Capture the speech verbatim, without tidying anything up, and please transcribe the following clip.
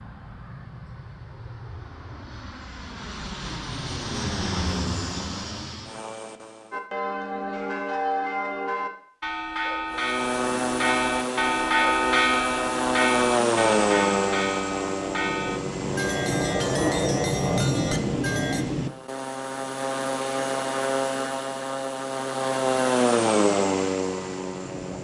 (no speech)